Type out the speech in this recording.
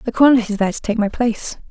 the qualities there to take my place.